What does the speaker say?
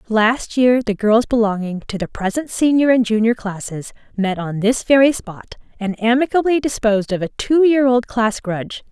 Last year, the girls belonging to the present senior and junior classes met on this very spot and amicably disposed of a 2-year-old class grudge